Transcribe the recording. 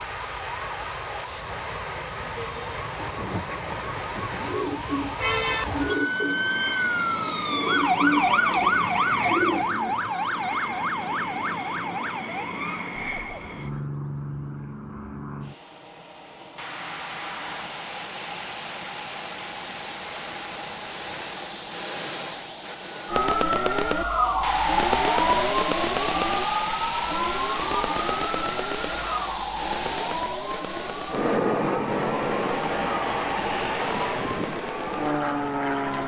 (no speech)